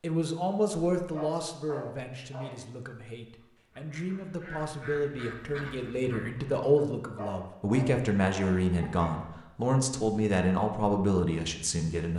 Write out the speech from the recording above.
It was almost worth the loss of her revenge to meet his look of hate, and dream of the possibility of turning it later into the old look of love. A week after Majourine had gone, Lawrence told me that in all probability I should soon get another